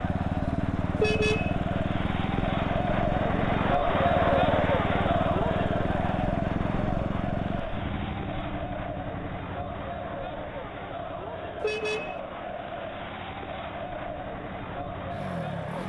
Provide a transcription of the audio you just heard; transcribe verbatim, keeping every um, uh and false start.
(no speech)